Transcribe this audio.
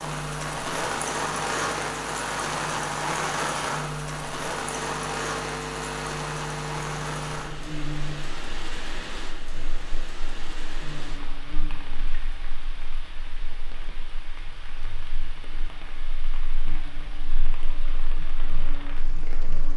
(no speech)